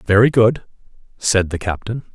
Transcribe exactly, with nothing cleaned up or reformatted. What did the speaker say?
"Very good," said the captain.